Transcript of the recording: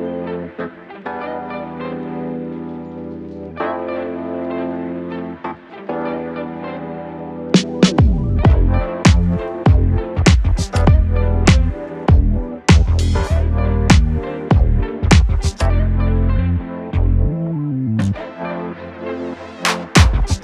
(no speech)